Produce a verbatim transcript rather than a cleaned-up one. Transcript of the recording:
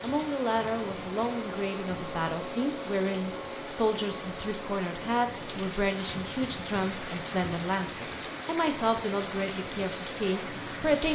Among the latter was a long engraving of a battle scene, wherein soldiers in three-cornered hats were brandishing huge drums and slender lances. I myself do not greatly care for tea, for I think